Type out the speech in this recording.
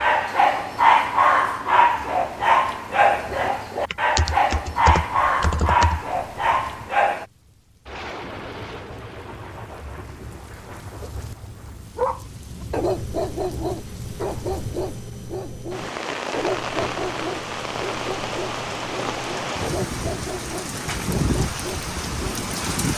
(no speech)